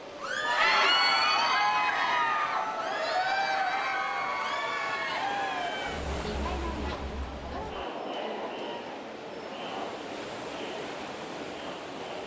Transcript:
(no speech)